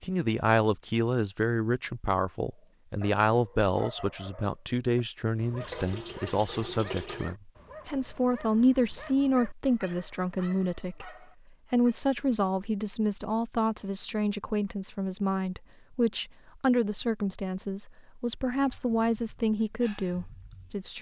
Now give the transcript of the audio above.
king of the Isle of Kela is very rich and powerful, and the Isle of Bells, which is about 2 days' journey in extent, is also subject to him. Henceforth I'll neither see nor think of this drunken lunatic." And with such resolve he dismissed all thoughts of his strange acquaintance from his mind, which, under the circumstances, was perhaps the wisest thing he could do.